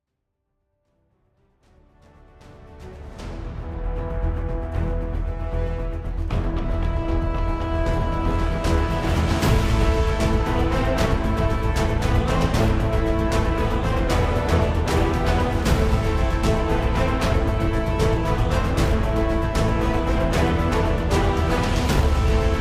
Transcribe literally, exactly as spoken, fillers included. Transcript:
(no speech)